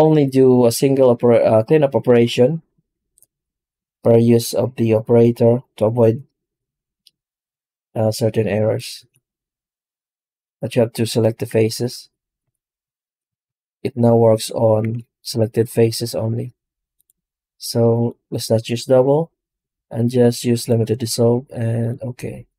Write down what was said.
only do a single cleanup operation per use of the operator to avoid certain errors. But you have to select the faces. It now works on selected faces only. So let's not use double and just use limited dissolve and okay.